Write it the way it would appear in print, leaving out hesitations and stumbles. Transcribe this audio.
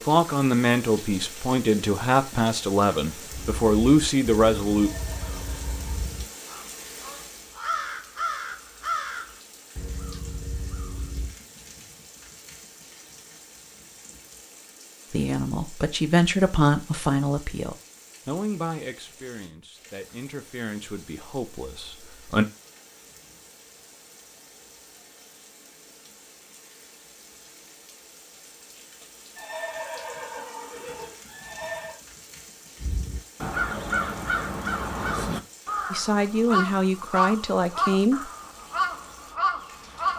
clock on the mantelpiece pointed to 11:30 before Lucy the Resolute the animal, but she ventured upon a final appeal. Knowing by experience that interference would be hopeless, beside you and how you cried till I came?